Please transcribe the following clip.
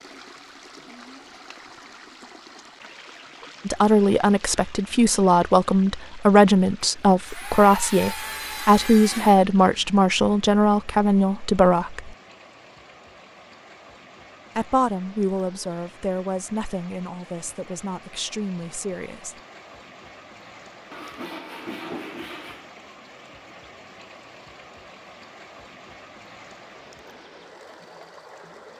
An utterly unexpected fusillade welcomed a regiment of cuirassiers, at whose head marched Marshal General Cavaignac de Baraque. At bottom, we will observe, there was nothing in all this that was not extremely serious.